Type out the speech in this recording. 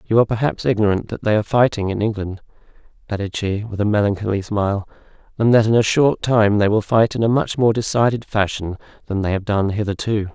You are perhaps ignorant that they are fighting in England," added she, with a melancholy smile, "and that in a short time they will fight in a much more decided fashion than they have done hitherto."